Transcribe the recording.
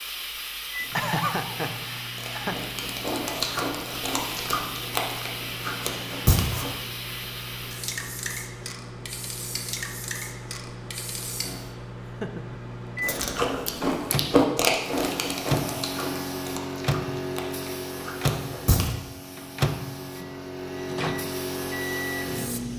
(no speech)